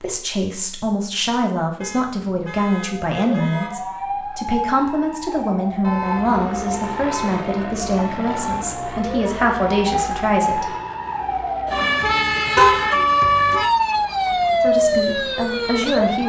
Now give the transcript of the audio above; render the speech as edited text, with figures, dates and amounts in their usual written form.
This chaste, almost shy love was not devoid of gallantry by any means. To pay compliments to the woman whom a man loves is the first method of bestowing caresses, and he is half audacious who tries it. So to speak, a jour here